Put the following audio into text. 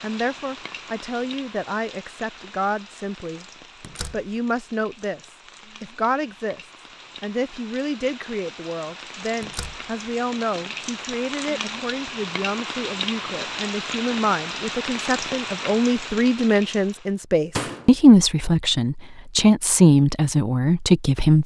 and therefore I tell you that I accept God simply. But you must note this: if God exists, and if He really did create the world, then, as we all know, He created it according to the geometry of Euclid and the human mind, with the conception of only 3 dimensions in space. Making this reflection, chance seemed, as it were, to give him